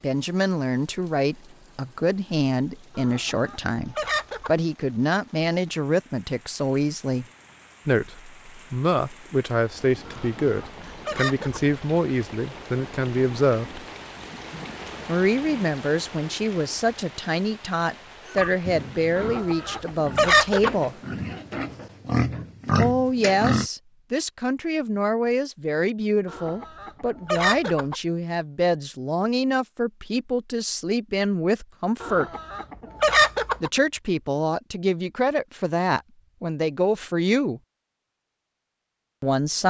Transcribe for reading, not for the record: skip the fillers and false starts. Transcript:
Benjamin learned to write a good hand in a short time, but he could not manage arithmetic so easily. Note: mirth, which I have stated to be good, can be conceived more easily than it can be observed. Marie remembers when she was such a tiny tot that her head barely reached above the table. "Oh, yes, this country of Norway is very beautiful, but why don't you have beds long enough for people to sleep in with comfort? The church people ought to give you credit for that when they go for you." One summer,